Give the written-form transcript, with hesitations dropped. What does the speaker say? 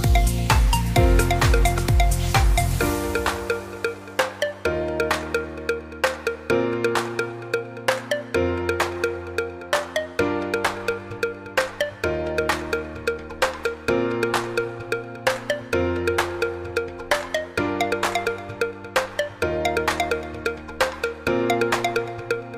(no speech)